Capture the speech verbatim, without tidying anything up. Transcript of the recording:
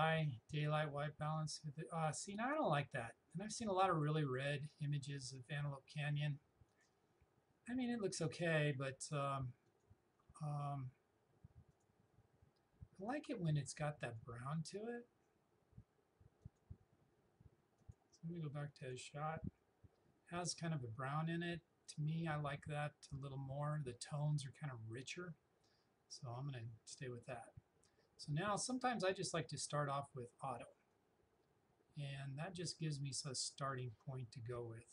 High daylight white balance with it. Uh, see, now I don't like that. And I've seen a lot of really red images of Antelope Canyon. I mean, it looks okay, but um, um, I like it when it's got that brown to it. So let me go back to a shot. It has kind of a brown in it. To me, I like that a little more. The tones are kind of richer. So I'm going to stay with that. So now sometimes I just like to start off with auto. And that just gives me a starting point to go with.